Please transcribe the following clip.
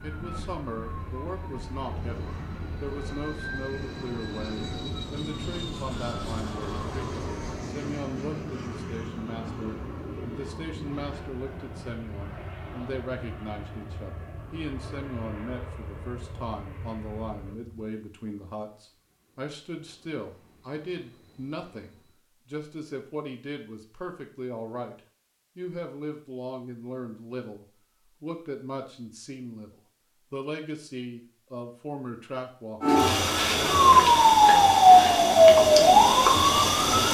It was summer, the work was not heavy. There was no snow to clear away, and the trains on that line were ridiculous. Semyon looked at the station master, and the station master looked at Semyon, and they recognized each other. He and Semyon met for the first time on the line midway between the huts. I stood still. I did nothing, just as if what he did was perfectly all right. You have lived long and learned little, looked at much and seen little. The legacy of former track walkers.